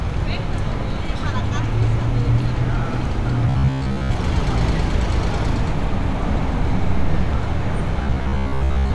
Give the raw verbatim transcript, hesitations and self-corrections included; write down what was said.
(no speech)